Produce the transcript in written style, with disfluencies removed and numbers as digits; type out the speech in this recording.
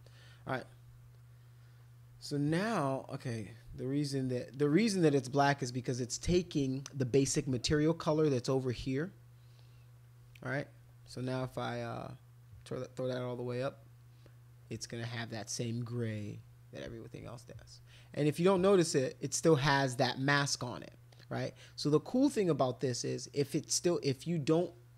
All right. So now, okay, the reason that it's black is because it's taking the basic material color that's over here. All right. So now if I throw that all the way up, it's going to have that same gray that everything else does. And if you don't notice it, it still has that mask on it, right? So the cool thing about this is if you don't